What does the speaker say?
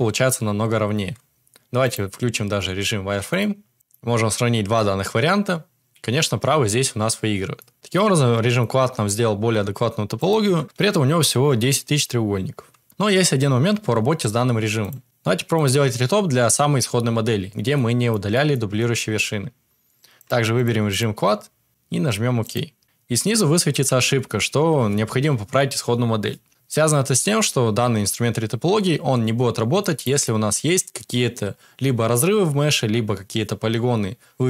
получается намного ровнее. Давайте включим даже режим Wireframe. Можем сравнить два данных варианта. Конечно, правый здесь у нас выигрывает. Таким образом, режим Quad нам сделал более адекватную топологию. При этом у него всего 10 тысяч треугольников. Но есть один момент по работе с данным режимом. Давайте попробуем сделать ретоп для самой исходной модели, где мы не удаляли дублирующие вершины. Также выберем режим Quad и нажмем ОК. И снизу высветится ошибка, что необходимо поправить исходную модель. Связано это с тем, что данный инструмент ретопологии, он не будет работать, если у нас есть какие-то либо разрывы в меше, либо какие-то полигоны в